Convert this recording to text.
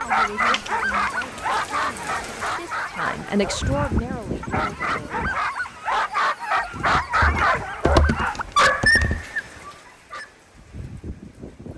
This time, an extraordinarily